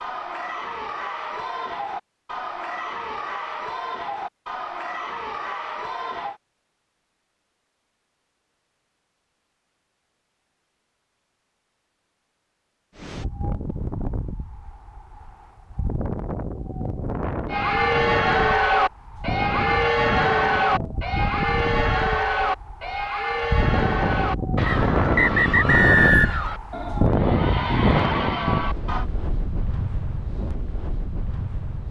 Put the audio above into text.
(no speech)